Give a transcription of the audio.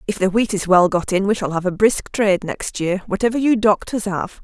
If the wheat is well got in, we shall have a brisk trade next year, whatever you doctors have.